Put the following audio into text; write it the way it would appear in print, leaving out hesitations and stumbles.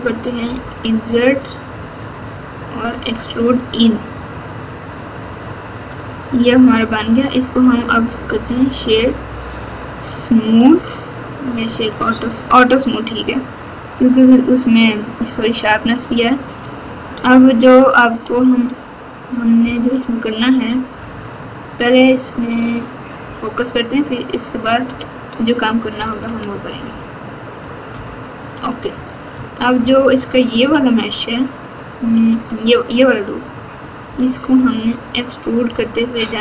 करते हैं इंसर्ट और एक्सट्रूड इन। ये हमारा बन गया। इसको हम अब करते हैं शेड स्मूथ या शेड ऑटो स्मूथ, ठीक है, क्योंकि उसमें सॉरी शार्पनेस भी है। अब जो आपको हमने जो इसमें करना है, पहले इसमें फोकस करते हैं, फिर इसके बाद जो काम करना होगा हम वो करेंगे। ओके, अब जो इसका ये वाला मैश है, ये वाला लूप, इसको हमने एक्सट्रूड करते हुए